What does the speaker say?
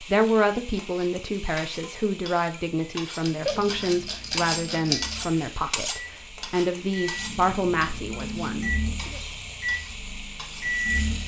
There were other people in the two parishes who derived dignity from their functions rather than from their pocket, and of these Bartle Massey was one.